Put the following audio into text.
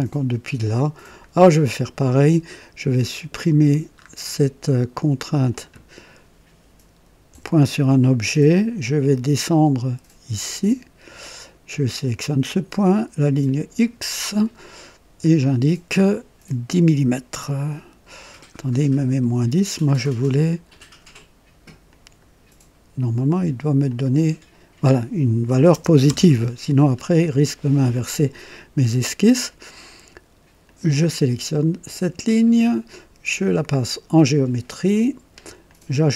compte depuis là. Alors je vais faire pareil, je vais supprimer cette contrainte point sur un objet, je vais descendre ici, je sélectionne ce point, la ligne X, et j'indique 10 mm. Attendez, il me met moins 10, moi je voulais... Normalement, il doit me donner voilà, une valeur positive, sinon après il risque de m'inverser mes esquisses. Je sélectionne cette ligne, je la passe en géométrie, j'ajoute